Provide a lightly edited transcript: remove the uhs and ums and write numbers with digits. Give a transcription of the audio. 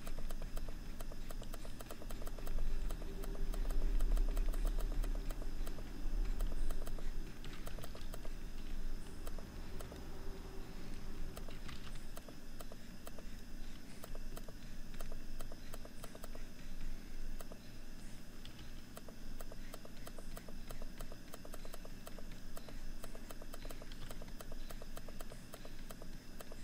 (no speech)